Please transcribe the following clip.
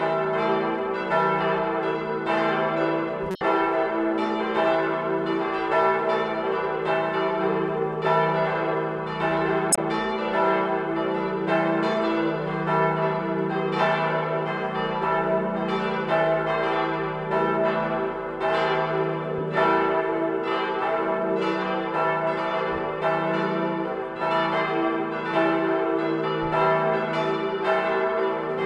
(no speech)